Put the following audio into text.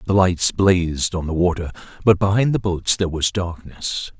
The lights blazed on the water, but behind the boats there was darkness.